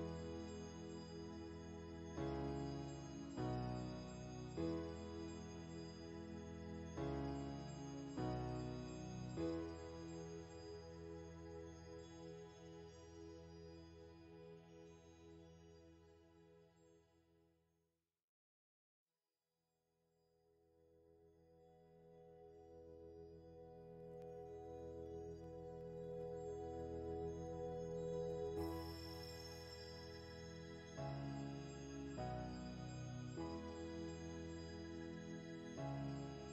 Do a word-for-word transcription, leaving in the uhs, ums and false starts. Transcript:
(no speech)